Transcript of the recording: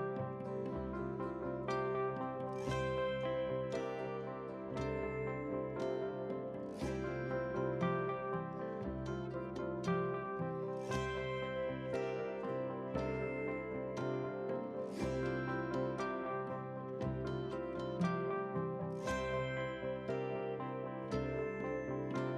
(no speech)